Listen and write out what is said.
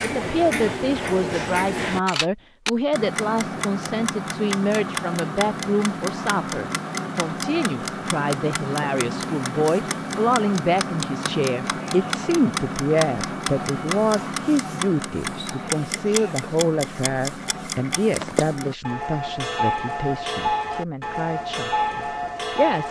It appeared that this was the bride's mother, who had at last consented to emerge from a back room for supper. "Continue," cried the hilarious schoolboy, lolling back in his chair. It seemed to Pierre that it was his duty to conceal the whole affair and re-establish Natasha's reputation. Clement cried sharply. "Yes,